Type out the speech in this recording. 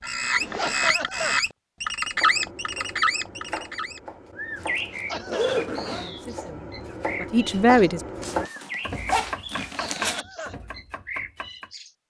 But each varied his...